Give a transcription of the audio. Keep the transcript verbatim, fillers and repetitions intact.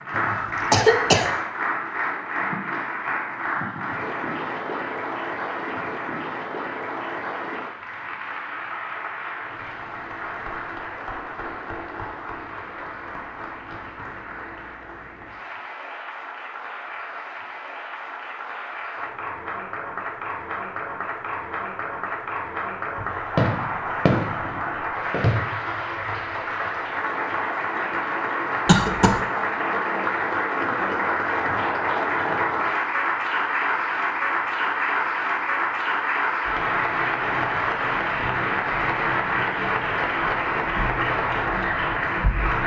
(no speech)